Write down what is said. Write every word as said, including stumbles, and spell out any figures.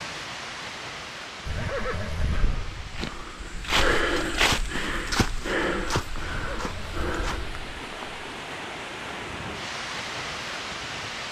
(no speech)